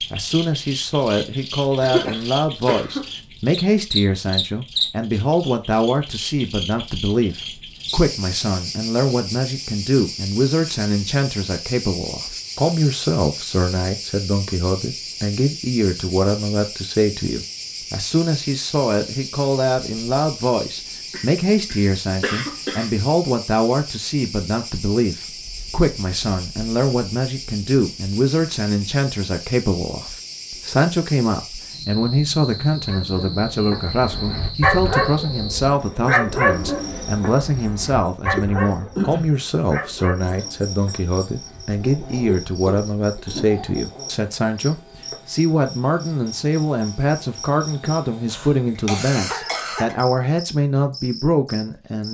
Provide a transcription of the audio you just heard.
As soon as he saw it, he called out in a loud voice, "Make haste here, Sancho, and behold what thou art to see but not to believe. Quick, my son, and learn what magic can do, and wizards and enchanters are capable of." "Calm yourself, Sir Knight," said Don Quixote, "and give ear to what I am about to say to you." As soon as he saw it, he called out in a loud voice, "Make haste here, Sancho, and behold what thou art to see but not to believe. Quick, my son, and learn what magic can do, and wizards and enchanters are capable of." Sancho came up, and when he saw the countenance of the bachelor Carrasco, he fell to crossing himself 1,000 times, and blessing himself as many more. "Calm yourself, Sir Knight," said Don Quixote, "and give ear to what I am about to say to you," said Sancho. "See what marten and sable and pads of cotton is putting into the bags, that our heads may not be broken, and